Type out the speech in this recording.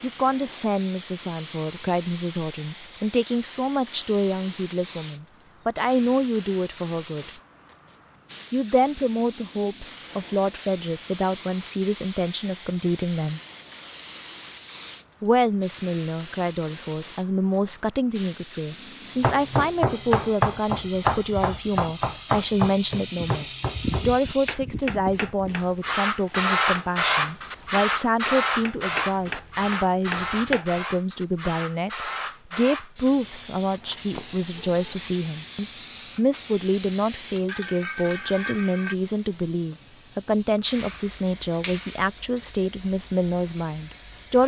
You condescend, Mr. Sandford, cried Mrs. Horton, in taking so much to a young heedless woman; but I know you do it for her good. You then promote the hopes of Lord Frederick without one serious intention of completing them. Well, Miss Milner, cried Dorriforth, and the most cutting thing he could say, since I find my proposal of a country has put you out of humour, I shall mention it no more. Dorriforth fixed his eyes upon her with some tokens of compassion, while Sandford seemed to exult, and by his repeated welcomes to the Baronet, gave proofs how much he was rejoiced to see him. Miss Woodley did not fail to give both gentlemen reason to believe a contention of this nature was the actual state of Miss Milner's mind.